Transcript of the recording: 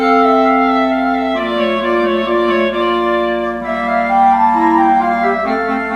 (no speech)